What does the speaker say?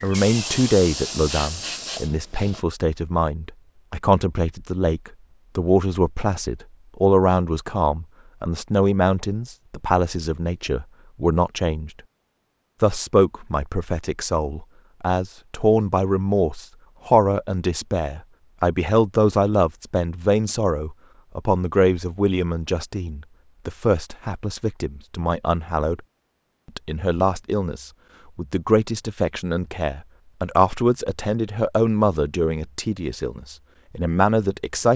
I remained 2 days at Lausanne in this painful state of mind. I contemplated the lake. The waters were placid, all around was calm, and the snowy mountains, the palaces of nature, were not changed. Thus spoke my prophetic soul, as, torn by remorse, horror, and despair, I beheld those I loved spend vain sorrow upon the graves of William and Justine, the first hapless victims to my unhallowed, in her last illness, with the greatest affection and care, and afterwards attended her own mother during a tedious illness, in a manner that excited